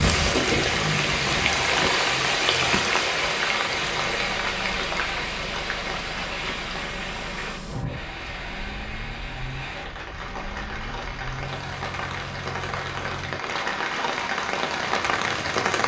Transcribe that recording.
(no speech)